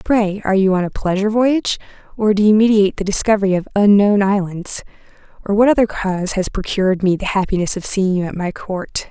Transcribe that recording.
Pray, are you on a pleasure voyage, or do you meditate the discovery of unknown islands? Or what other cause has procured me the happiness of seeing you at my court?